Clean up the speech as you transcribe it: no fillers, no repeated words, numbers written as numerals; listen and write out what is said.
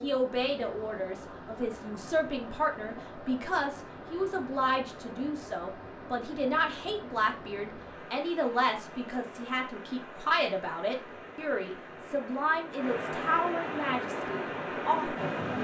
He obeyed the orders of his usurping partner because he was obliged to do so, but he did not hate Blackbeard any the less because he had to keep quiet about it. Fury, sublime in its towering majesty, awful